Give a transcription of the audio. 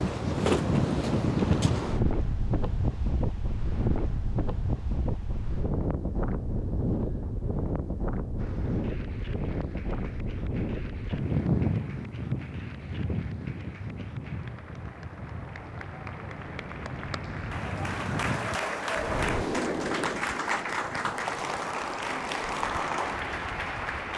(no speech)